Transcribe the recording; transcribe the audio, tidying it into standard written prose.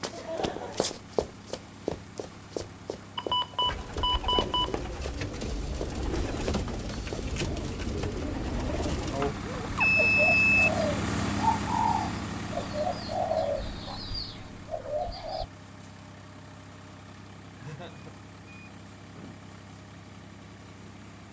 (no speech)